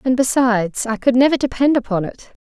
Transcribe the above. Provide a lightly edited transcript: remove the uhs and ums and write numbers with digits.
And besides, I could never depend upon it.